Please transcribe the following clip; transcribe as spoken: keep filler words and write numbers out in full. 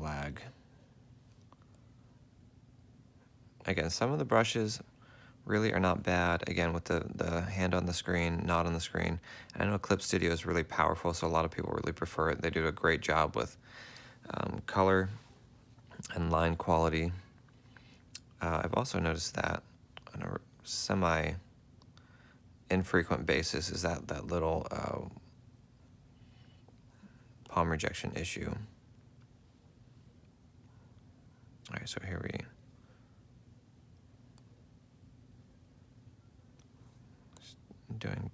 flag. Again, some of the brushes really are not bad. Again, with the, the hand on the screen, not on the screen. And I know Clip Studio is really powerful, so a lot of people really prefer it. They do a great job with um, color and line quality. Uh, I've also noticed that on a semi infrequent basis is that that little uh, palm rejection issue. All right, so here we doing